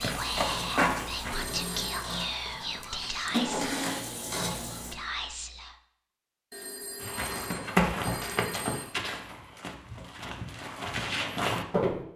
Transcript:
(no speech)